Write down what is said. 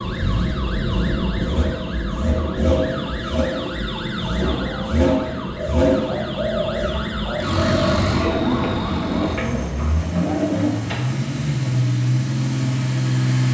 (no speech)